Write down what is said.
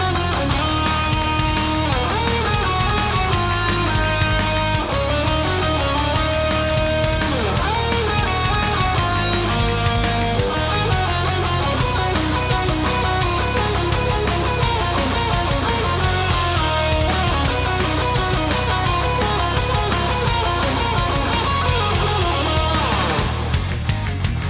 (no speech)